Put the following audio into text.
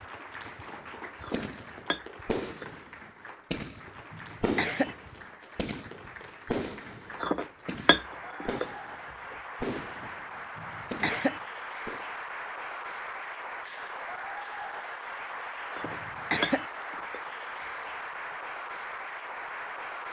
(no speech)